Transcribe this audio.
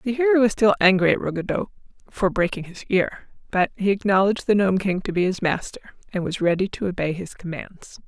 The hero was still angry at Ruggedo for breaking his ear, but he acknowledged the Gnome King to be his master and was ready to obey his commands.